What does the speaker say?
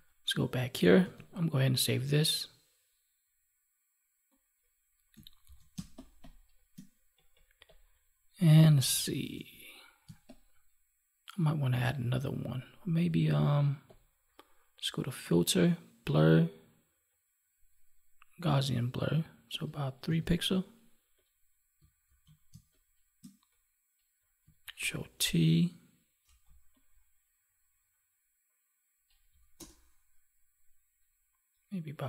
Let's go back here. I'm going to go ahead and save this. And let's see. I might want to add another one. Maybe let's go to filter, blur, Gaussian blur. So about 3 pixel. Show T. Maybe about